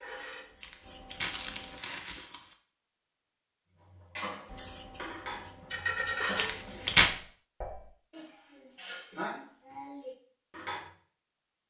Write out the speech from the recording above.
(no speech)